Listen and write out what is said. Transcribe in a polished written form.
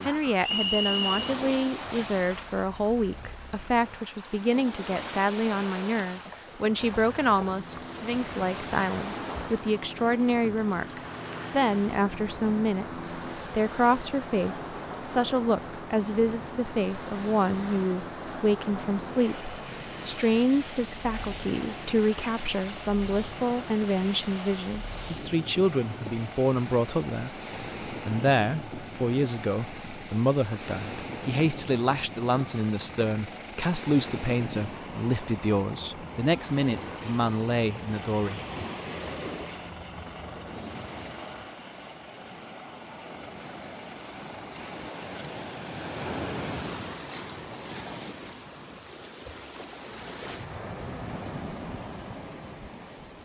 Henriette had been unwontedly reserved for a whole week, a fact which was beginning to get sadly on my nerves, when she broke an almost sphinx like silence with the extraordinary remark. Then, after some minutes, there crossed her face such a look as visits the face of one who, waking from sleep, strains his faculties to recapture some blissful and vanishing vision. His 3 children had been born and brought up there, and there, 4 years ago, the mother had died. He hastily lashed the lantern in the stern, cast loose the painter, and lifted the oars. The next minute a man lay in the dory.